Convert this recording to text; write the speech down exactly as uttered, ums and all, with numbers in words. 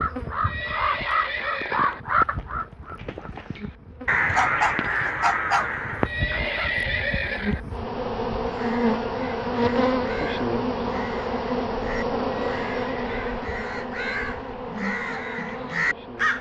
(no speech)